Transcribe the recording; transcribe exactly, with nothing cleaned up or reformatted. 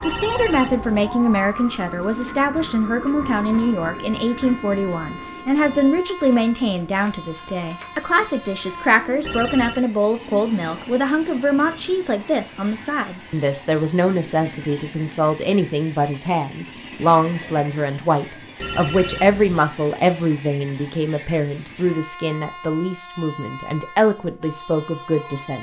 The standard method for making American cheddar was established in Herkimer County, New York in eighteen forty-one and has been rigidly maintained down to this day. A classic dish is crackers broken up in a bowl of cold milk with a hunk of Vermont cheese like this on the side. In this there was no necessity to consult anything but his hands, long, slender, and white, of which every muscle, every vein became apparent through the skin at the least movement, and eloquently spoke of good descent.